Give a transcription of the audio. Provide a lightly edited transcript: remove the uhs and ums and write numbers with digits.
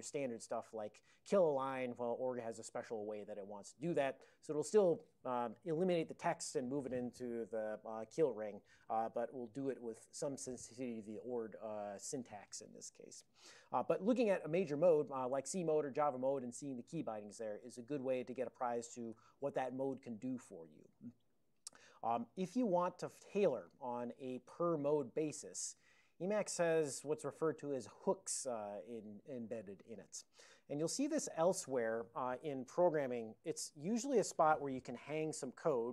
standard stuff like kill a line. Well, Org has a special way that it wants to do that. So it'll still eliminate the text and move it into the kill ring, but we'll do it with some sensitivity to the Org syntax in this case. But looking at a major mode like C mode or Java mode and seeing the key bindings there is a good way to get apprised to what that mode can do for you. If you want to tailor on a per mode basis, Emacs has what's referred to as hooks embedded in it. And you'll see this elsewhere in programming. It's usually a spot where you can hang some code